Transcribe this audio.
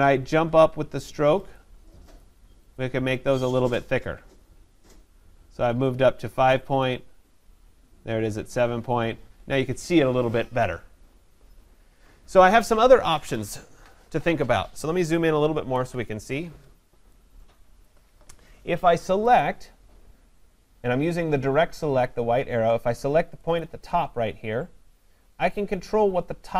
I jump up with the stroke, we can make those a little bit thicker. So I've moved up to 5 point. There it is at 7 point. Now you can see it a little bit better. So I have some other options to think about. So let me zoom in a little bit more so we can see. If I select, and I'm using the direct select, the white arrow, if I select the point at the top right here, I can control what the top